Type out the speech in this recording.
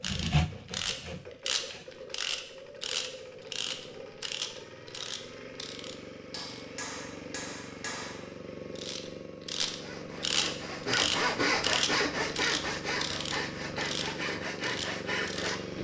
(no speech)